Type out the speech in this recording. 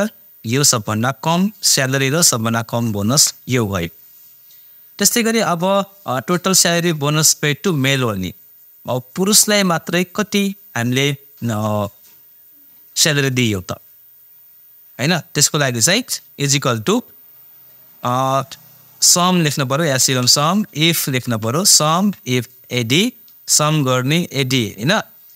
यो सबभन्दा कम स्यालेरी र सबभन्दा कम बोनस यो भयो। त्यस्तै गरी अब total salary bonus paid to mail only. अब पुरुषलाई मात्रै कति हामीले स्यालेरी दियो त हैन, त्यसको लागि चाहिँ इज इक्वल टु सम लेख्नु पर्यो, एसिलम सम, इफ लेख्नु पर्यो सम इफ एडी, सम गर्ने एडी हैन,